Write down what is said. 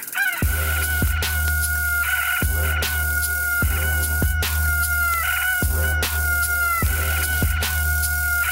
(no speech)